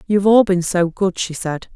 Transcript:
"You've all been so good," she said.